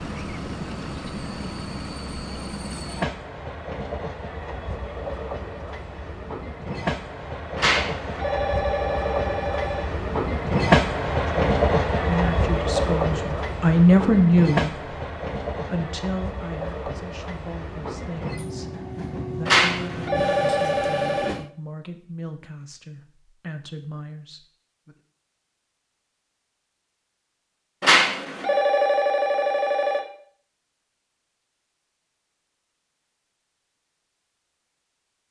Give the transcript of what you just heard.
I never knew until I had possession of all those things that Margaret Milcaster, answered Myers.